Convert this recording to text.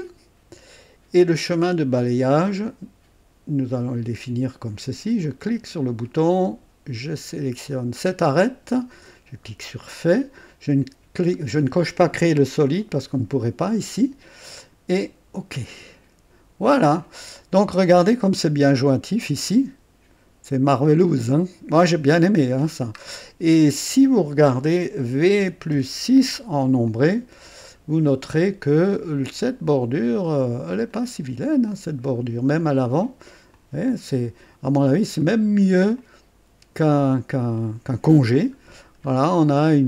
Et le chemin de balayage, nous allons le définir comme ceci. Je clique sur le bouton, je sélectionne cette arête, je clique sur fait, je ne coche pas créer le solide parce qu'on ne pourrait pas ici, et OK. Voilà, donc regardez comme c'est bien jointif ici, c'est marvelous, hein? Moi j'ai bien aimé hein, ça. Et si vous regardez V+6 en nombré, vous noterez que cette bordure, elle n'est pas si vilaine, hein, cette bordure, même à l'avant. À mon avis, c'est même mieux qu'un congé. Voilà, on a une